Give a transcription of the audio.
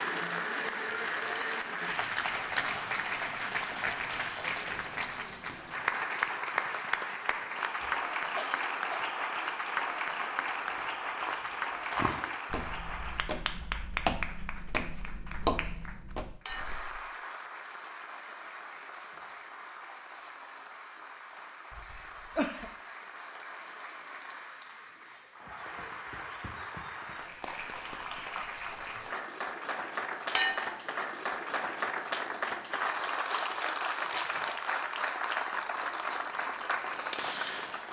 (no speech)